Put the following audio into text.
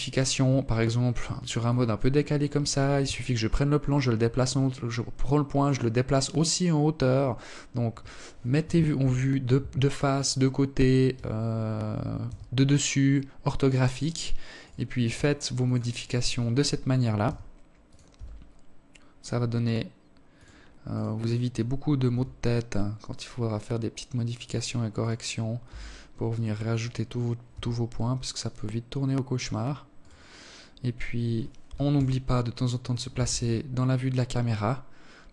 par exemple sur un mode un peu décalé comme ça, il suffit que je prenne le plan, je le déplace en hauteur, je prends le point, je le déplace aussi en hauteur. Donc mettez en vue de face, de côté, de dessus, orthographique, et puis faites vos modifications de cette manière là. Ça va donner, vous évitez beaucoup de maux de tête quand il faudra faire des petites modifications et corrections pour venir rajouter tous vos points, parce que ça peut vite tourner au cauchemar. Et puis on n'oublie pas de temps en temps de se placer dans la vue de la caméra